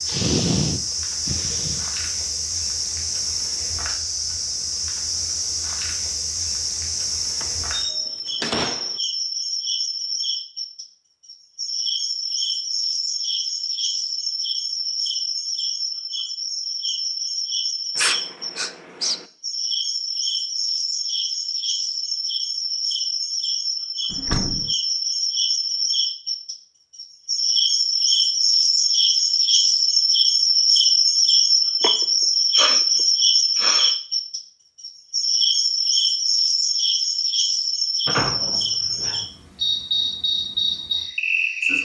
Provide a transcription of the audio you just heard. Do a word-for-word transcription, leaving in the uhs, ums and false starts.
(no speech)